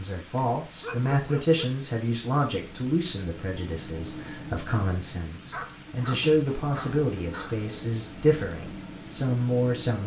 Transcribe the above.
are false, the mathematicians have used logic to loosen the prejudices of common sense, and to show the possibility of spaces differing, some more, some